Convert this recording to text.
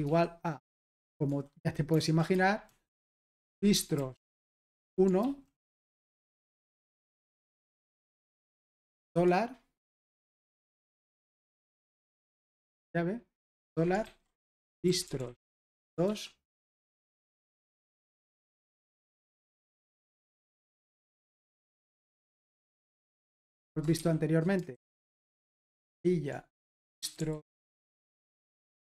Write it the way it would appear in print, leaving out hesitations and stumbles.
igual a, como ya te puedes imaginar, distros 1 dólar llave dólar distros 2 hemos visto anteriormente distro